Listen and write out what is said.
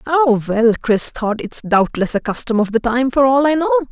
Oh, well, Chris thought it's doubtless a custom of the time for all I know.